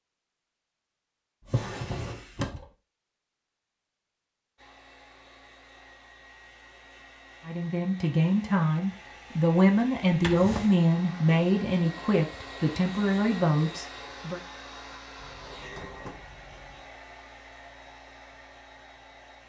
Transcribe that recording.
Them to gain time, the women and the old men made and equipped the temporary boats.